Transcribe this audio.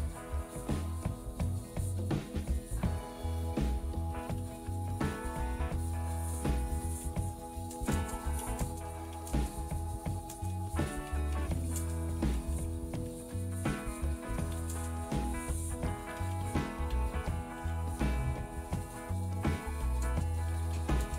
(no speech)